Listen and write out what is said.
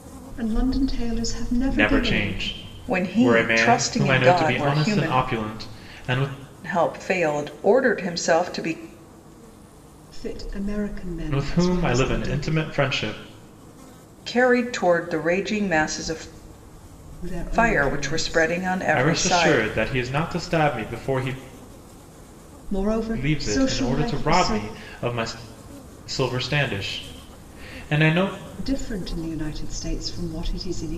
And London tailors have never changed. When he, trusting in God, to be honest human and opulent, and with help failed, ordered himself to be fit American men, with whom I live in intimate friendship, carried toward the raging masses of fire which were spreading on every side. I rest assured that he is not to stab me before he leaves it in order to rob me of my silver standish. And I know different in the United States from what it is in